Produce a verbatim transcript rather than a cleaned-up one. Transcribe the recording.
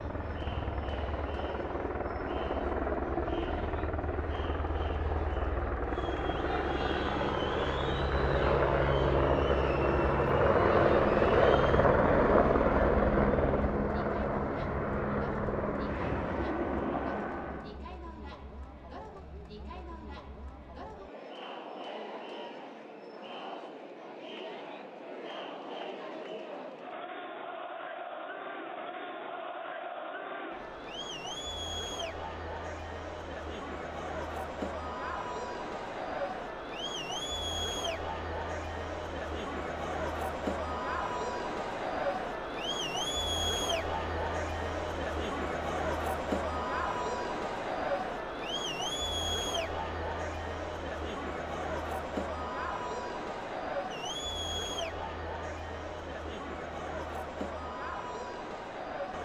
(no speech)